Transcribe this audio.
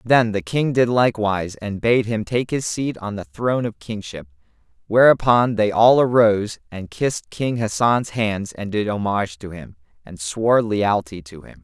Then the king did likewise, and bade him take his seat on the throne of kingship. Whereupon they all arose, and kissed King Hassan's hands, and did homage to him, and swore lealty to him.